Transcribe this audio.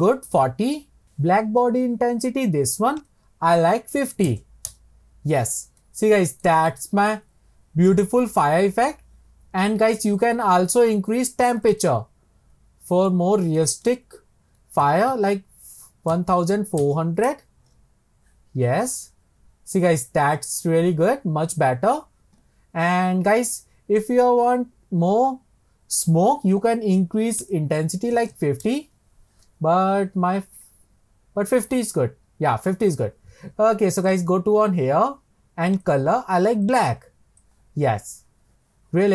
Good, 40. Black body intensity, this one, I like 50. Yes. See guys, that's my beautiful fire effect. And guys, you can also increase temperature for more realistic fire, like 1400. Yes. See guys, that's really good, much better. And guys, if you want more smoke, you can increase intensity like 50. But 50 is good. Yeah, 50 is good. Okay, so guys, go to on here and color. I like black. Yes. Really.